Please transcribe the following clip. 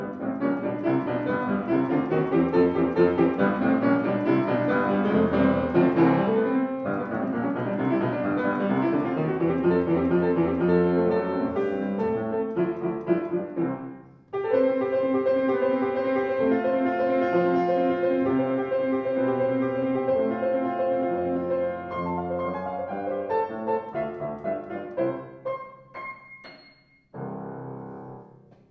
(no speech)